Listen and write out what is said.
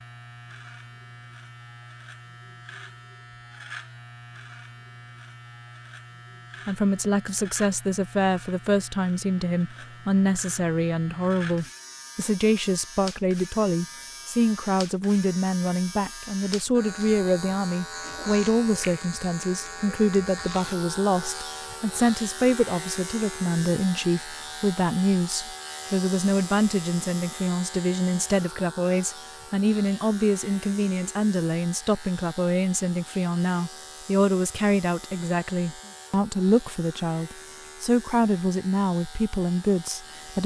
And from its lack of success, this affair for the first time seemed to him unnecessary and horrible. The sagacious Barclay de Tolly, seeing crowds of wounded men running back and the disordered rear of the army, weighed all the circumstances, concluded that the battle was lost, and sent his favourite officer to the commander-in-chief with that news. Though there was no advantage in sending Friant's division instead of Claparède's, and even in obvious inconvenience and delay in stopping Claparède and sending Friant now, the order was carried out exactly. Out to look for the child. So crowded was it now with people and goods, that